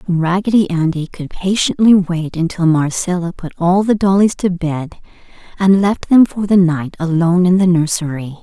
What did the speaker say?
Raggedy Andy could patiently wait until Marcella put all the dollies to bed and left them for the night alone in the nursery.